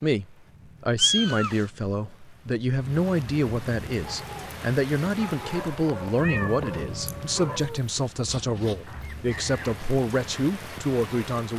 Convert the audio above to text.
Me. I see, my dear fellow, that you have no idea what that is, and that you're not even capable of learning what it is. Subject himself to such a role, except a poor wretch who, 2 or 3 times a